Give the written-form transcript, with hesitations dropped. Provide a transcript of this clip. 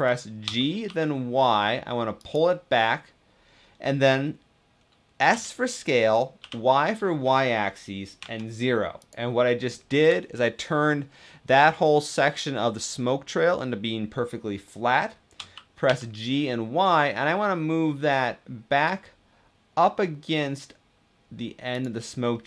press G, then Y. I want to pull it back, and then S for scale, Y for Y-axis, and 0. And what I just did is I turned that whole section of the smoke trail into being perfectly flat. Press G and Y, and I want to move that back up against the end of the smoke